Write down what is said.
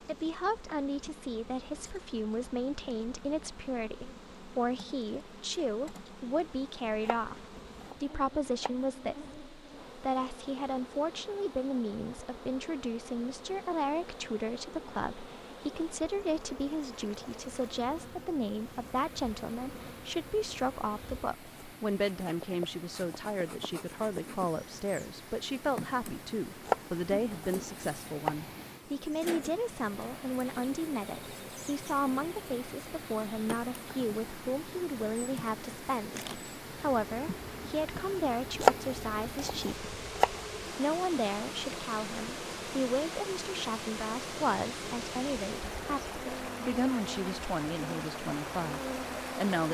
It behoved Undie to see that his perfume was maintained in its purity, or he, Chu, would be carried off. The proposition was this, that as he had unfortunately been the means of introducing Mr. Alaric Tudor to the club, he considered it to be his duty to suggest that the name of that gentleman should be struck off the book. When bedtime came, she was so tired that she could hardly crawl upstairs, but she felt happy too, for the day had been a successful one. The committee did assemble, and when Undie met it, he saw among the faces before him not a few with whom he would willingly have dispensed. However, he had come there to exercise his chief. No one there should cow him. The wig of Mr. Chaffanbrass was, at any rate, absent. Begun when she was 20 and he was 25, and now that